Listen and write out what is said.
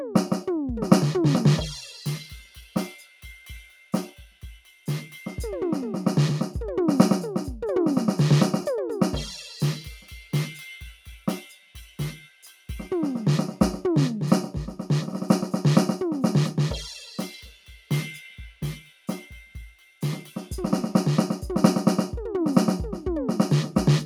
(no speech)